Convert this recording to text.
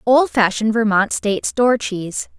Old-fashioned Vermont State Store cheese.